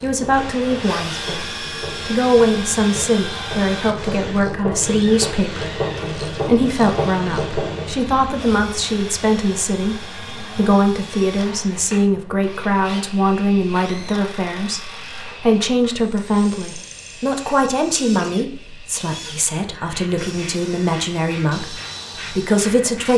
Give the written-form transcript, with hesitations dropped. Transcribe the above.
He was about to leave Winesburg, to go away to some city where he hoped to get work on a city newspaper, and he felt grown up. She thought that the months she had spent in the city, the going to theaters and the seeing of great crowds wandering in lighted thoroughfares, had changed her profoundly. "Not quite empty, Mummy," Slightly said, after looking into an imaginary mug, "because of its adventure."